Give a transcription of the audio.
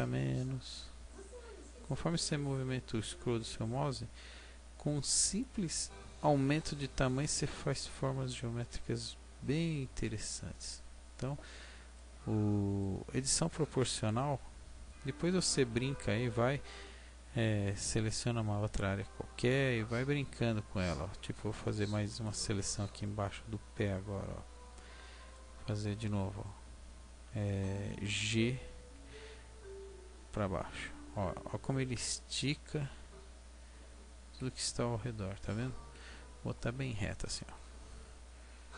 menos. Conforme você movimenta o scroll do seu mouse, com um simples aumento de tamanho você faz formas geométricas bem interessantes. Então, edição proporcional, depois você brinca aí, vai seleciona uma outra área qualquer e vai brincando com ela, ó. Tipo, vou fazer mais uma seleção aqui embaixo do pé agora, ó. Fazer de novo, ó. G para baixo, ó como ele estica tudo que está ao redor, tá vendo? Vou botar bem reto assim, ó.